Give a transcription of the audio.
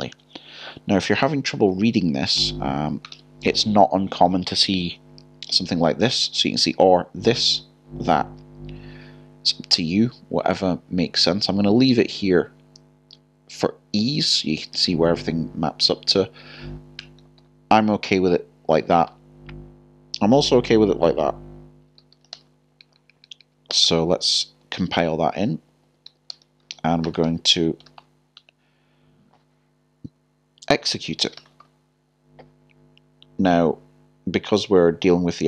Now, if you're having trouble reading this, it's not uncommon to see something like this. So you can see or, this, that. It's up to you, whatever makes sense. I'm going to leave it here for ease, so you can see where everything maps up to. I'm okay with it like that. I'm also okay with it like that. So let's compile that in, and we're going to execute it. Now, because we're dealing with the